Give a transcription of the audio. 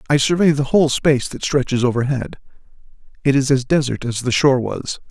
I survey the whole space that stretches overhead. It is as desert as the shore was,